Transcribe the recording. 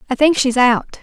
I think she's out.